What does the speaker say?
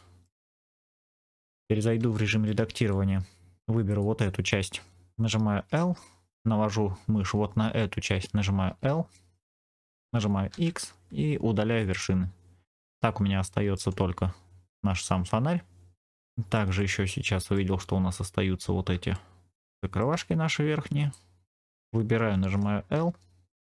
Перезайду в режим редактирования. Выберу вот эту часть. Нажимаю L. Навожу мышь вот на эту часть. Нажимаю L. Нажимаю X и удаляю вершины. Так у меня остается только наш сам фонарь. Также еще сейчас увидел, что у нас остаются вот эти закрывашки наши верхние. Выбираю, нажимаю L.